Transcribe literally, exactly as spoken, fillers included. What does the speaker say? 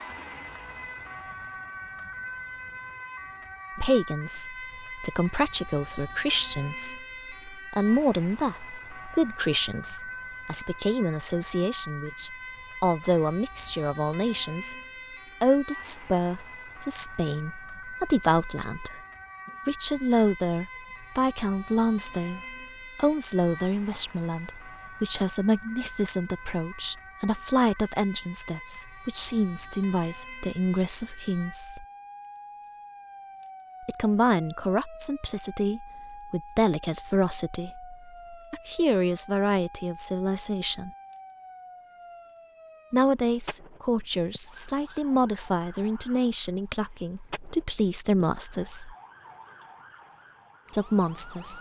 Pagans, the Comprachicos were Christians, and more than that, good Christians, as became an association which, although a mixture of all nations, owed its birth to Spain, a devout land. Richard Lothair, Viscount Lonsdale, owns Lothair in Westmoreland, which has a magnificent approach and a flight of entrance steps which seems to invite the ingress of kings. It combined corrupt simplicity with delicate ferocity, a curious variety of civilization. Nowadays, courtiers slightly modify their intonation in clucking to please their masters. Of monsters